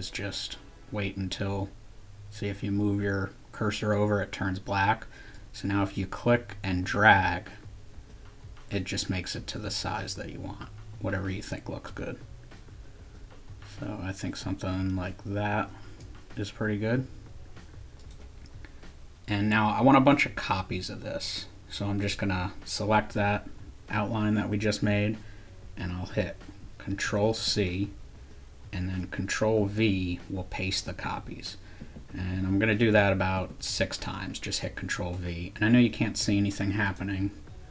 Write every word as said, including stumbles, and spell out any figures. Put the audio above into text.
is just wait until, see if you move your cursor over, it turns black. So now if you click and drag, it just makes it to the size that you want, whatever you think looks good. So I think something like that is pretty good. And now I want a bunch of copies of this. So I'm just gonna select that outline that we just made, and I'll hit Control C, and then Control V will paste the copies. And I'm gonna do that about six times. Just hit Control V. And I know you can't see anything happening